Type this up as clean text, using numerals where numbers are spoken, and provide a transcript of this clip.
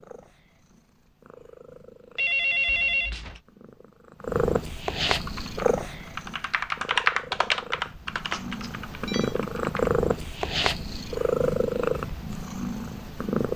(no speech)